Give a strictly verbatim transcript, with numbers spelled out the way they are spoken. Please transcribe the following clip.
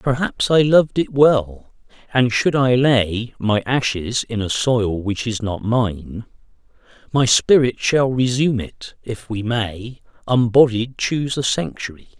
Perhaps I loved it well, and should I lay my ashes in a soil which is not mine, my spirit shall resume it, if we may, unbodied choose a sanctuary.